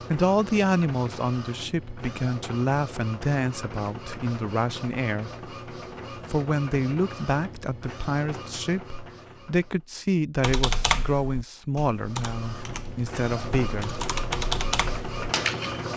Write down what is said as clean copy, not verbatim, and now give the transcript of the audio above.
And all the animals on the ship began to laugh and dance about in the rushing air, for when they looked back at the pirate's ship they could see that it was growing smaller now instead of bigger.